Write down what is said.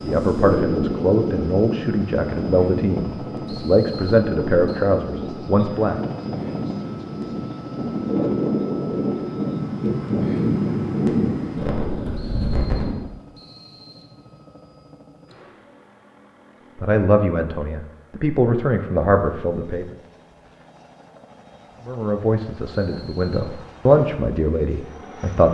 The upper part of him was clothed in an old shooting jacket of velveteen. His legs presented a pair of trousers, once black. But I love you, Antonia. The people returning from the harbor filled the pavement. A murmur of voices ascended to the window. Lunch, my dear lady. I thought